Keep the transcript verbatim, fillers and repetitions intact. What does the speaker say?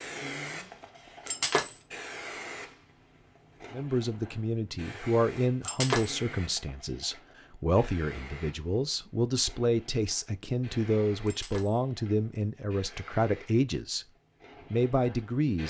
Members of the community who are in humble circumstances. Wealthier individuals will display tastes akin to those which belong to them in aristocratic ages, may by degrees